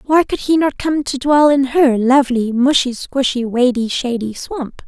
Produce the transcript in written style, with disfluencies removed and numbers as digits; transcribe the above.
Why could he not come to dwell in her lovely, mushy, squishy, wady, shady swamp?